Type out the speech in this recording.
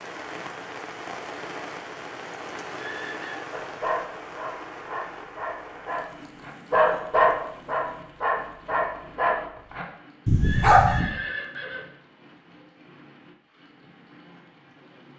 (no speech)